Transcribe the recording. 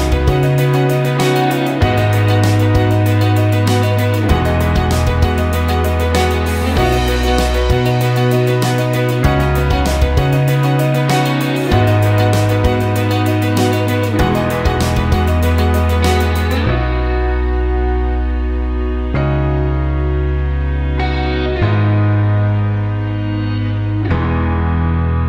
(no speech)